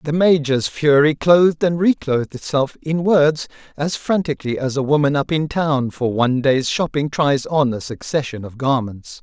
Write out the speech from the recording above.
The Major's fury clothed and reclothed itself in words as frantically as a woman up in town for one day's shopping tries on a succession of garments.